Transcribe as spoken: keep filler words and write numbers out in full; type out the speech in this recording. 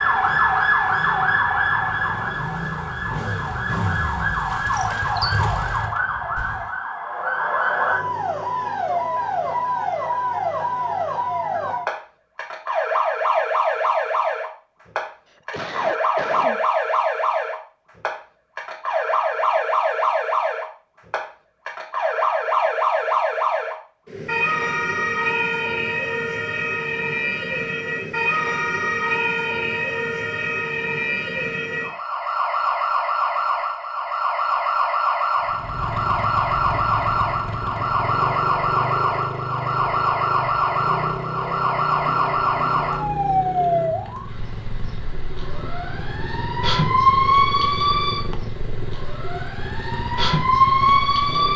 (no speech)